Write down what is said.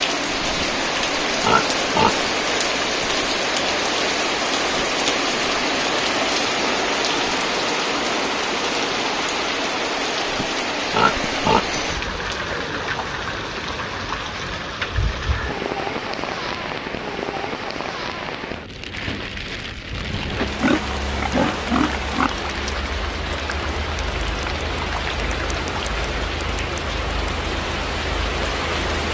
(no speech)